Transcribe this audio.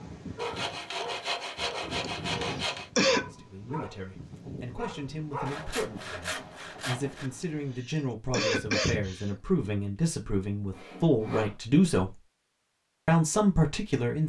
military, and questioned him with an important manner, as if considering the general progress of affairs and approving and disapproving with full right to do so, found some particular